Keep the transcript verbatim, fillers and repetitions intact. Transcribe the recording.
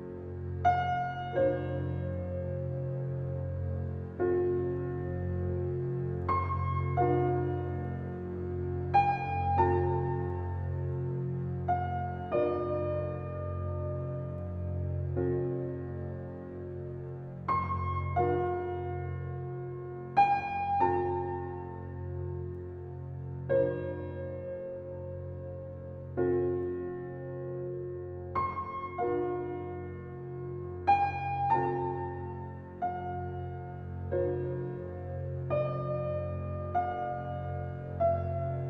(no speech)